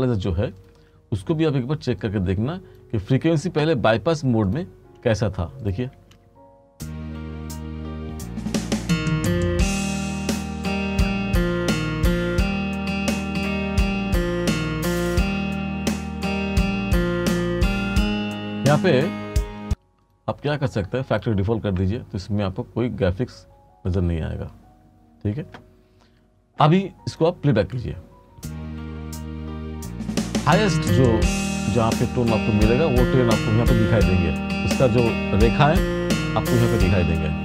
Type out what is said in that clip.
जो है उसको भी आप एक बार चेक करके देखना कि फ्रीक्वेंसी पहले बाईपास मोड में कैसा था। देखिए यहाँ पे आप क्या कर सकते हैं, फैक्ट्री डिफॉल्ट कर दीजिए तो इसमें आपको कोई ग्राफिक्स नजर नहीं आएगा। ठीक है, अभी इसको आप प्लेबैक कीजिए। हाईएस्ट जो जहाँ पे टोन आपको मिलेगा वो टोन आपको यहाँ पे दिखाई देंगे, इसका जो रेखा है आपको यहाँ पे दिखाई देंगे।